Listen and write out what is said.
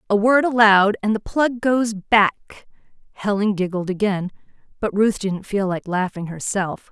A word aloud, and the plug goes back. Helen giggled again, but Ruth didn't feel like laughing herself.